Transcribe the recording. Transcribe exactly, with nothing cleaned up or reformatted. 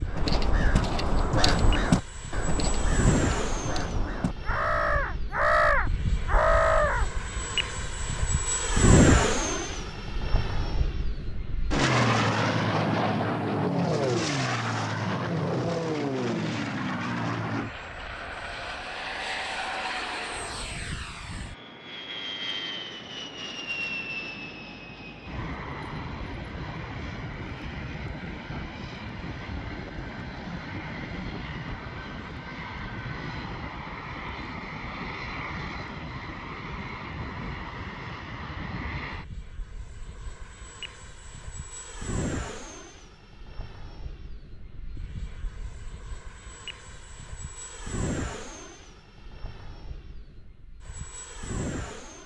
(no speech)